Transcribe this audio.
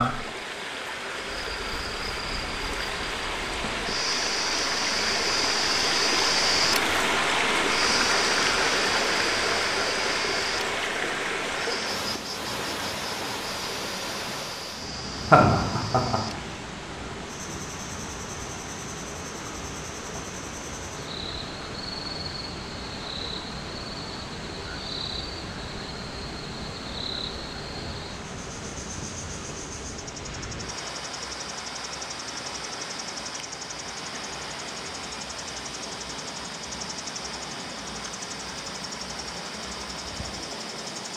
(no speech)